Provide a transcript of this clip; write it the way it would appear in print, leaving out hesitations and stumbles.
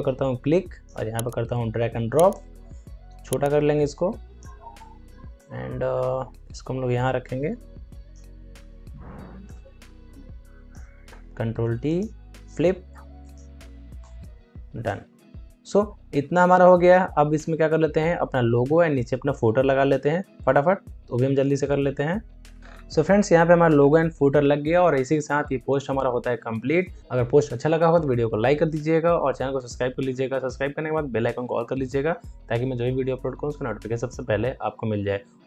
करता हूँ क्लिक और यहाँ पे करता हूँ ड्रैग एंड ड्रॉप, छोटा कर लेंगे इसको एंड इसको हम लोग यहाँ रखेंगे, कंट्रोल टी, फ्लिप, डन। सो इतना हमारा हो गया। अब इसमें क्या कर लेते हैं, अपना लोगो है, नीचे अपना फुटर लगा लेते हैं फटाफट, तो भी हम जल्दी से कर लेते हैं। सो फ्रेंड्स यहाँ पे हमारा लोगो एंड फुटर लग गया और इसी के साथ ये पोस्ट हमारा होता है कंप्लीट। अगर पोस्ट अच्छा लगा हो तो वीडियो को लाइक कर दीजिएगा और चैनल को सब्सक्राइब कर लीजिएगा। सब्सक्राइब करने के बाद बेल आइकन को ऑल कर लीजिएगा ताकि मैं जो भी वीडियो अपलोड करूँ उसका नोटिफिकेशन सबसे पहले आपको मिल जाए।